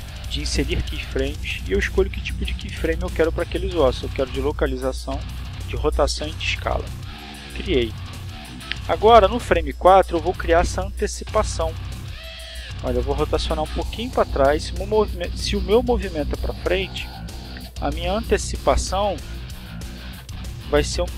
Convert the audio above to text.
de inserir keyframes e eu escolho que tipo de keyframe eu quero para aqueles ossos. Eu quero de localização, de rotação e de escala. Criei. Agora no frame 4 eu vou criar essa antecipação. Olha, eu vou rotacionar um pouquinho para trás. Se o meu movimento é para frente, a minha antecipação vai ser um